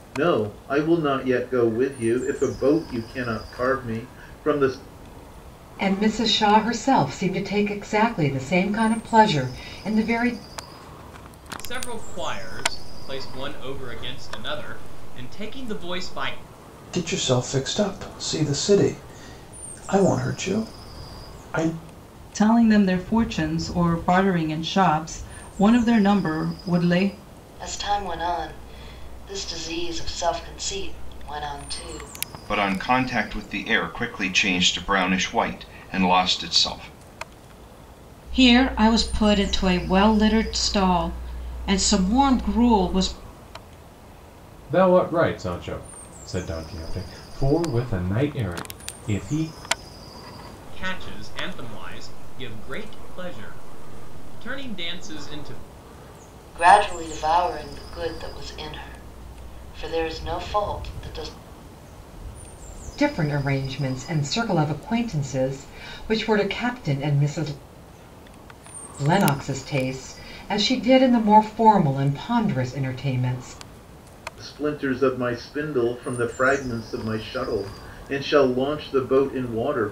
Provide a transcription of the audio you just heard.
No, I will not yet go with you. If a boat you cannot carve me from the... And Mrs. Shaw herself seemed to take exactly the same kind of pleasure in the very... Several choirs, placed one over against another, and taking the voice by... Get yourself fixed up. See the city. I won't hurt you. Telling them their fortunes or bartering in shops, one of their number would lay... As time went on, this disease of self-conceit went on too. But on contact with the air quickly changed to brownish white and lost itself. Here I was put into a well-littered stall, and some warm gruel was... Thou art right, Sancho, said Don Quixote, for with a knight-errant, if he... Catches, anthem-wise, give great pleasure, turning dances into... Gradually devouring the good that was in her, for there is no fault that does... Different arrangements and circle of acquaintances, which were to Captain and Mrs. Lennox's tastes, as she did in the more formal and ponderous entertainments. Splinters of my spindle from the fragments of my shuttle, and shall launch the boat in water